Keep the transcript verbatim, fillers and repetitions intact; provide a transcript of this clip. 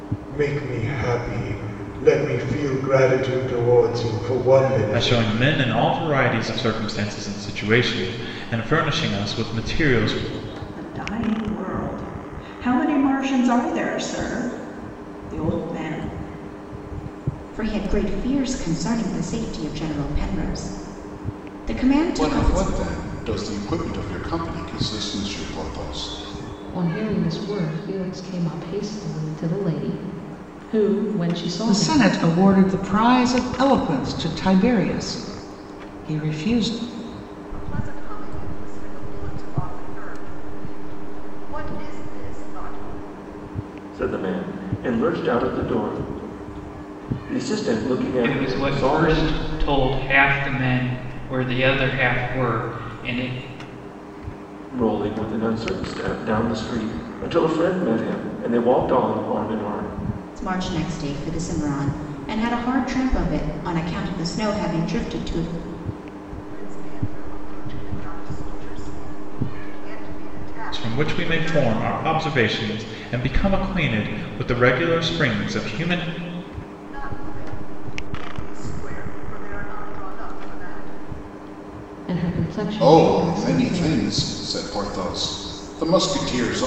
Make me happy. Let me feel gratitude towards you for one minute. By showing men in all varieties of circumstances and situations, and furnishing us with materials. A dying world. How many Martians are there, sir? The old man. For he had great fears concerning the safety of General Penrose. The command took off. What then does the equipment of your company consist, Monsieur Porthos? On hearing this word, Felix came up hastily to the lady, who, when she saw the him, Senate awarded the prize of eloquence to Tiberius. He refused. What is this, thought, said the man, and lurched out of the door. The assistant, looking at him, it was what first told half the men where the other half were, and it rolling with an uncertain step down the street until a friend met him, and they walked on arm in arm. Marched next day for the Cimarron, and had a hard tramp of it on account of the snow having drifted to it. From which we may form our observations and become acquainted with the regular springs of human. And her complexion. Oh, many things, said Porthos. The Musketeers